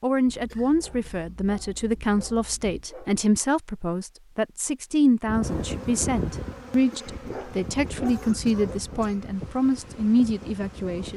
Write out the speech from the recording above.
Orange at once referred the matter to the Council of State and himself proposed that 16,000 should be sent. They tactfully conceded this point and promised immediate evacuation.